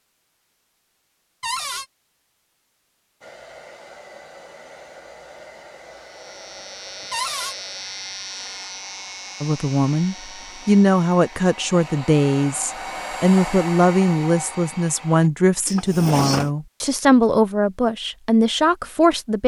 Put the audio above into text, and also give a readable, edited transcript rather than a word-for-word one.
With a woman, you know how it cuts short the days, and with what loving listlessness one drifts into the morrow. To stumble over a bush, and the shock forced the